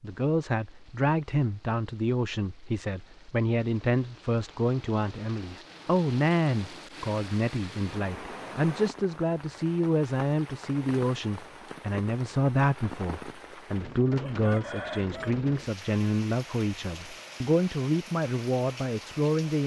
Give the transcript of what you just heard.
The girls had dragged him down to the ocean, he said, when he had intended first going to Aunt Emily's. "Oh, Nan," called Nettie in delight, "I'm just as glad to see you as I am to see the ocean, and I never saw that before." And the two little girls exchanged greetings of genuine love for each other. "I'm going to reap my reward by exploring the